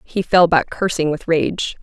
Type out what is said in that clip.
He fell back cursing with rage.